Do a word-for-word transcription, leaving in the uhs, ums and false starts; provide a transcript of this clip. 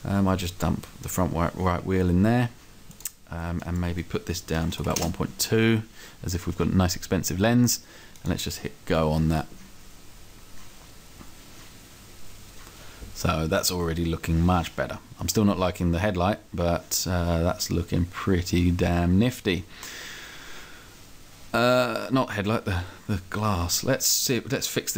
Um, I just dump the front right, right wheel in there, um, and maybe put this down to about one point two, as if we've got a nice expensive lens, and let's just hit go on that. So that's already looking much better. I'm still not liking the headlight, but uh, that's looking pretty damn nifty. Uh, not headlight, the, the glass. Let's see, let's fix this.